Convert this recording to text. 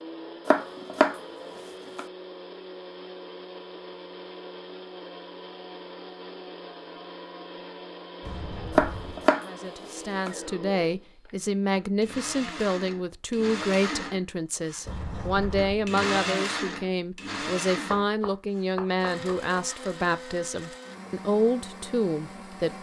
As it stands today is a magnificent building with 2 great entrances. One day, among others who came, was a fine-looking young man who asked for baptism. An old tomb that